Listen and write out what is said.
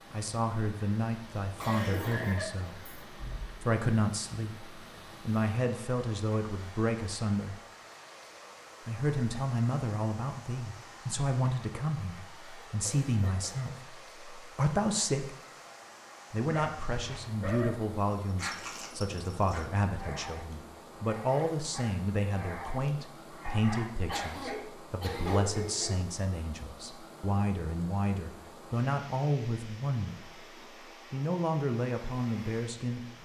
I saw her the night thy father hurt me so, for I could not sleep, and my head felt as though it would break asunder. I heard him tell my mother all about thee, and so I wanted to come here and see thee myself. Art thou sick? They were not precious and beautiful volumes, such as the Father Abbot had shown me, but all the same they had their quaint, painted pictures of the blessed saints and angels, wider and wider, though not all with wonder. He no longer lay upon the bearskin,